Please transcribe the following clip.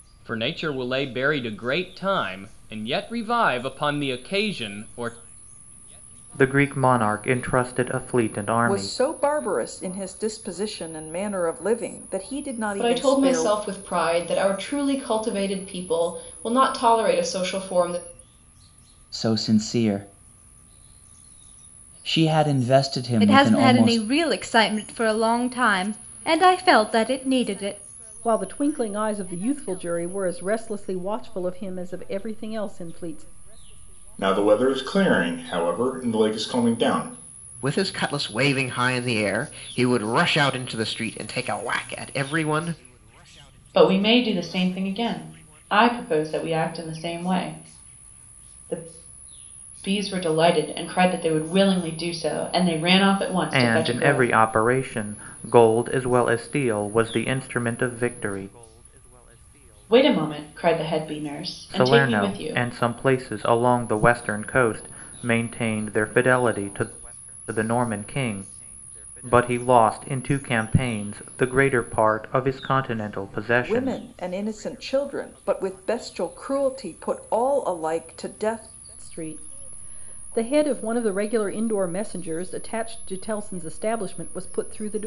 For nature will lay buried a great time, and yet revive upon the occasion or... The Greek monarch entrusted a fleet and army. Was so barbarous in his disposition and manner of living that he did not even spare... But I told myself with pride that our truly cultivated people will not tolerate a social form that... So sincere. She had invested him with an almost... It hasn't had any real excitement for a long time, and I felt that it needed it. While the twinkling eyes of the youthful jury were as restlessly watchful of him as of everything else in Fleet's. Now the weather is clearing, however, and the lake is calming down. With his cutlass waving high in the air, he would rush out into the street and take a whack at everyone. But we may do the same thing again. I propose that we act in the same way. The bees were delighted and cried that they would willingly do so, and they ran off at once to fetch gold. And in every operation, gold as well as steel was the instrument of victory. Wait a moment, cried the head bee nurse, and Salerno, take me with you. And some places along the western coast maintained their fidelity to the Norman king, but he lost in 2 campaigns the greater part of his continental possessions. Women and innocent children, but with bestial cruelty, put all alike to death. Street. The head of one of the regular indoor messengers attached to Tellson's establishment was put through the door.